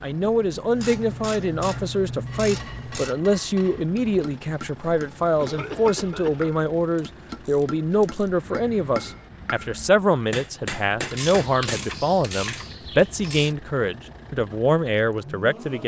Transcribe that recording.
I know it is undignified in officers to fight, but unless you immediately capture Private Files and force him to obey my orders, there will be no plunder for any of us." After several minutes had passed and no harm had befallen them, Betsy gained courage. A current of warm air was directed against